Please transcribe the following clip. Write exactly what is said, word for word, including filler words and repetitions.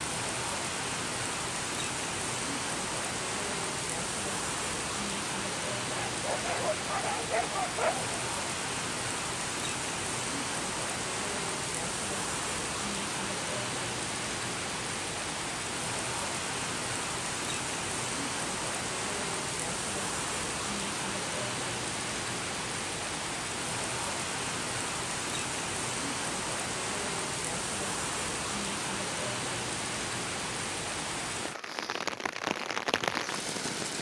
(no speech)